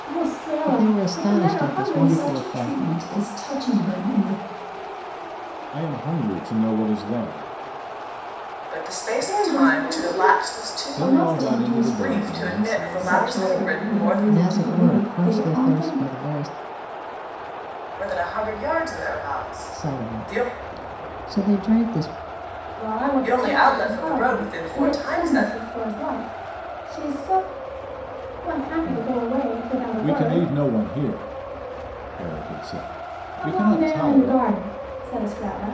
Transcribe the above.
They were astonished at this wonderful effect. I am hungry to know what is there. But the space and time to elapse was too long to brief to admit of a lavishly written more than as it were, quench their thirst by the very more than 100 yards thereabouts. So they drank this. The only outlet from the road within 4 times that. She is so unhappy to go away without a word. We can leave no one here, Eric had said. We cannot tell her. Said Estrada.